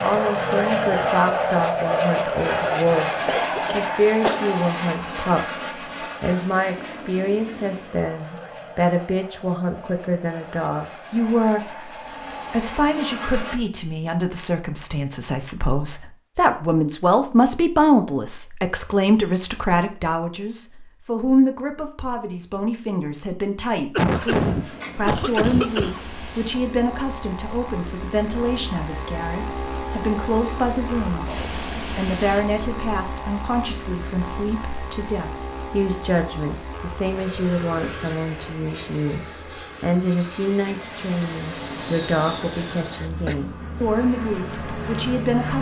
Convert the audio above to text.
Almost turning to a clock-stop will hunt old wolves, but very few will hunt pups, and my experience has been that a bitch will hunt quicker than a dog. You were as fine as you could be to me under the circumstances, I suppose. That woman's wealth must be boundless, exclaimed aristocratic dowagers, for whom the grip of poverty's bony fingers had been tight on the curtain, cracked door in the roof, which he had been accustomed to open for the ventilation of his garret, had been closed by the room, and the baronet had passed unconsciously from sleep to death. Use judgment, the same as you would want someone to use you. And in a few nights' training, your dog will be catching game. Door in the roof, which he had been accustomed